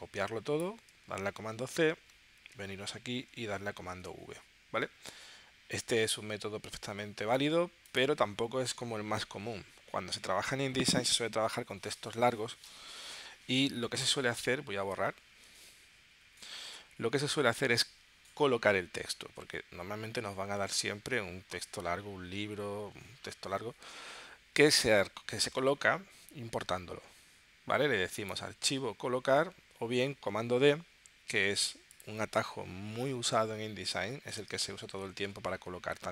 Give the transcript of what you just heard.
copiarlo todo, darle a comando C, veniros aquí y darle a comando V, ¿vale? Este es un método perfectamente válido, pero tampoco es como el más común. Cuando se trabaja en InDesign se suele trabajar con textos largos y lo que se suele hacer, voy a borrar, lo que se suele hacer es colocar el texto, porque normalmente nos van a dar siempre un texto largo, un libro, un texto largo, que se coloca importándolo, ¿vale? Le decimos archivo colocar o bien comando D, que es un atajo muy usado en InDesign, es el que se usa todo el tiempo para colocar